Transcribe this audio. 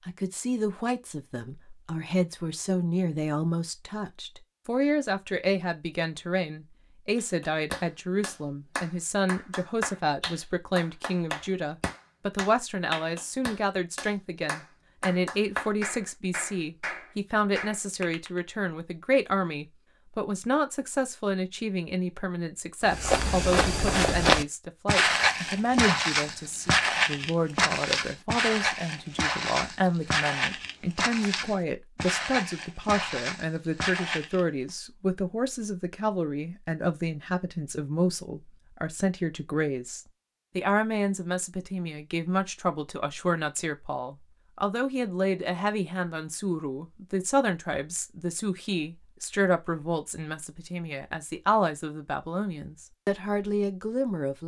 I could see the whites of them. Our heads were so near they almost touched. 4 years after Ahab began to reign, Asa died at Jerusalem, and his son Jehoshaphat was proclaimed king of Judah. But the Western allies soon gathered strength again, and in 846 BC, he found it necessary to return with a great army, but was not successful in achieving any permanent success, although he put his enemies to flight. He commanded Judah to seek the Lord God of their fathers and to do the law and the commandment. In times of quiet, the spreads of the Pasha and of the Turkish authorities, with the horses of the cavalry and of the inhabitants of Mosul, are sent here to graze. The Aramaeans of Mesopotamia gave much trouble to Ashur-natsir-pal. Although he had laid a heavy hand on Suru, the southern tribes, the Suhi, stirred up revolts in Mesopotamia as the allies of the Babylonians. But hardly a glimmer of